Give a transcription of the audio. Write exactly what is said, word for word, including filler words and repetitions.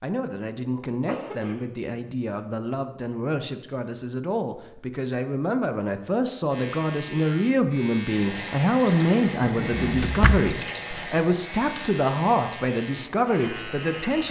I know that I didn't connect them with the idea of the loved and worshipped goddesses at all, because I remember when I first saw the goddess in a real human being, and how amazed I was at the discovery. I was stabbed to the heart by the discovery that the tension